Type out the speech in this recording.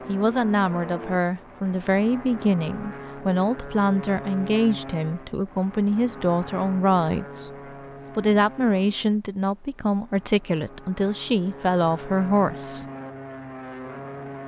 He was enamored of her from the very beginning, when old Planter engaged him to accompany his daughter on rides. But his admiration did not become articulate until she fell off her horse.